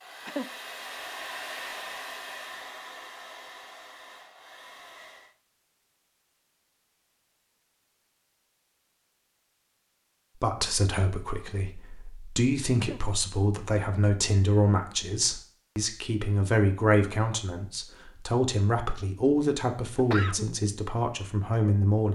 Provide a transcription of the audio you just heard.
But, said Herbert quickly, do you think it possible that they have no tinder or matches? Keeping a very grave countenance, told him rapidly all that had befallen since his departure from home in the morning.